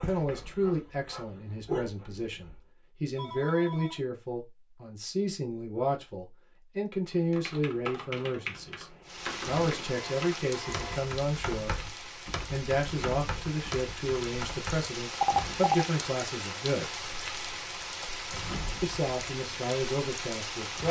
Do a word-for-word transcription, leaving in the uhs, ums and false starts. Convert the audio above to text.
Colonel is truly excellent in his present position. He's invariably cheerful, unceasingly watchful, and continuously ready for emergencies. Bowers checks every case as it comes on shore and dashes off to the ship to arrange the precedence of different classes of goods. The south and the sky is overcast with